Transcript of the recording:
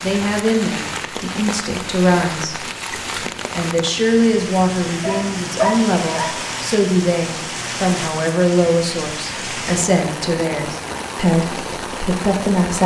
They have in them the instinct to rise. And as surely as water regains its own level, so do they, from however low a source, ascend to theirs.